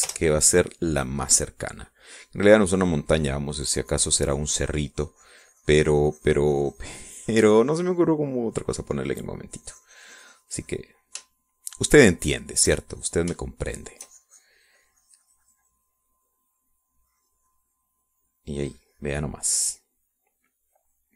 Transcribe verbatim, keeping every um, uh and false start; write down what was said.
que va a ser la más cercana. En realidad no es una montaña, vamos, si acaso será un cerrito, pero, pero, pero no se me ocurrió como otra cosa ponerle en el momentito. Así que, usted entiende, ¿cierto? Usted me comprende. Y ahí, vea nomás.